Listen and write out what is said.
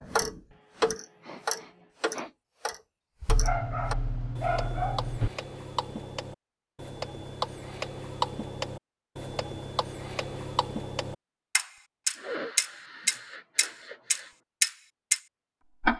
(no speech)